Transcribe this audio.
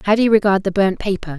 How do you regard the burnt paper?